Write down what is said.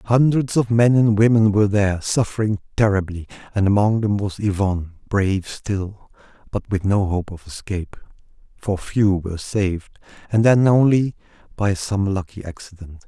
Hundreds of men and women were there, suffering terribly, and among them was Yvonne, brave still, but with no hope of escape. For few were saved, and then only by some lucky accident.